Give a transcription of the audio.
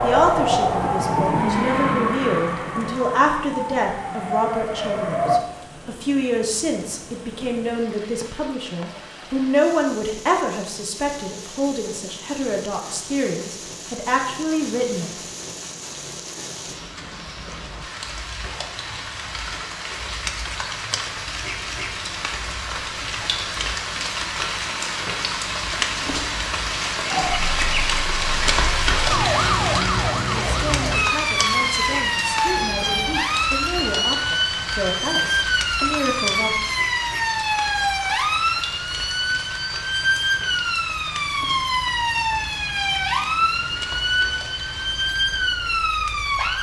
The authorship of this book was never revealed until after the death of Robert Chambers. A few years since, it became known that this publisher, whom no one would ever have suspected of holding such heterodox theories, had actually written it.